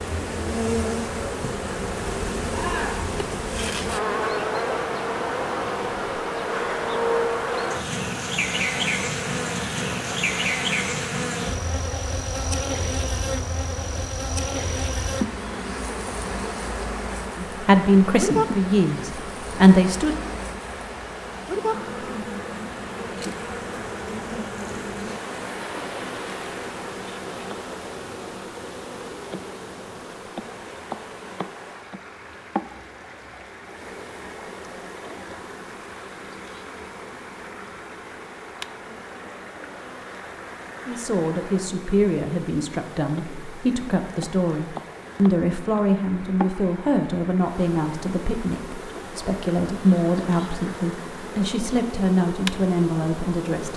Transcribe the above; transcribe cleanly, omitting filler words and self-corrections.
Had been christened for years, and they stood. He saw that his superior had been struck down. He took up the story. I wonder if Florrie Hampton will feel hurt over not being asked to the picnic, speculated Maud absently, as she slipped her note into an envelope and addressed